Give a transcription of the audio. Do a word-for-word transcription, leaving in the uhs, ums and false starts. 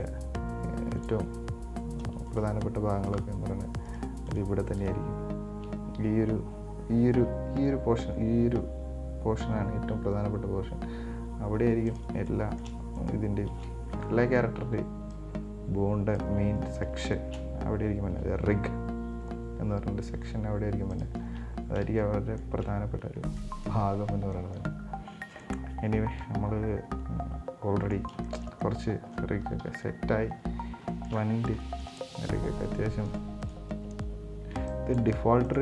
ഏറ്റവും പ്രധാനപ്പെട്ട ഭാഗങ്ങളൊക്കെ എന്ന് പറയുന്നത് അത് ഇവിടെ തന്നെയായിരിക്കും. ഈ ഒരു ഈ ഒരു ഈ ഒരു പോർഷൻ ഈ ഒരു പോർഷനാണ് ഏറ്റവും പ്രധാനപ്പെട്ട പോർഷൻ. അവിടെയായിരിക്കും എല്ലാ ഇതിൻ്റെയും എല്ലാ ക്യാരക്ടറിൻ്റെയും ബോണ്ട് മെയിൻ സെക്ഷൻ അവിടെ ആയിരിക്കും തന്നെ. റിഗ് എന്ന് പറയുന്ന സെക്ഷൻ അവിടെ ആയിരിക്കും തന്നെ. അതായിരിക്കും അവരുടെ പ്രധാനപ്പെട്ട ഒരു ഭാഗം എന്ന് പറയുന്നത്. എനിവേ നമ്മൾ ഓൾറെഡി കുറച്ച് റിഗൊക്കെ സെറ്റായി വണ്ടി റിഗൊക്കെ അത്യാവശ്യം ഇത് ഡിഫോൾട്ട്